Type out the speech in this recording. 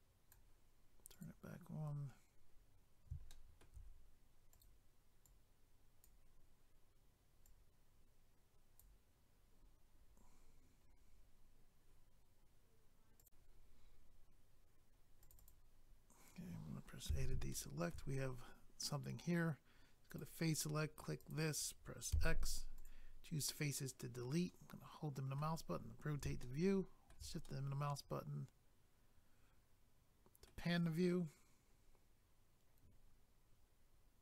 Turn it back on. Okay, I'm going to press A to deselect. We have something here. Go to face select, click this, press X, choose faces to delete. I'm going to hold them in the mouse button, rotate the view, shift them in the mouse button to pan the view.